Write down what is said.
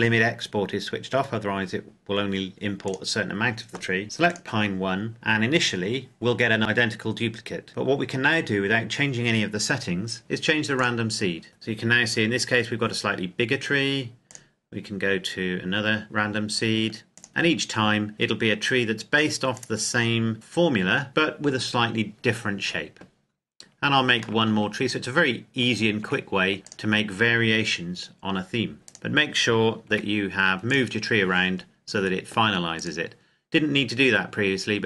limit export is switched off, otherwise it will only import a certain amount of the tree. Select Pine 1 and initially we'll get an identical duplicate. But what we can now do without changing any of the settings is change the random seed. So you can now see in this case we've got a slightly bigger tree. We can go to another random seed. And each time it'll be a tree that's based off the same formula but with a slightly different shape. And I'll make one more tree, so it's a very easy and quick way to make variations on a theme. But make sure that you have moved your tree around so that it finalizes it. Didn't need to do that previously,